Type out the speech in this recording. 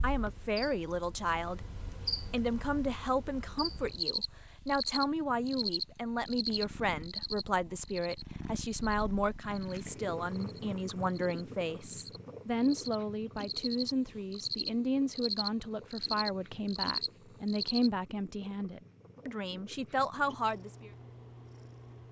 I am a fairy, little child, and am come to help and comfort you. Now tell me why you weep, and let me be your friend," replied the spirit, as she smiled more kindly still on Annie's wondering face. Then slowly, by 2s and 3s, the Indians who had gone to look for firewood came back, and they came back empty-handed. Dream, she felt how hard the spirit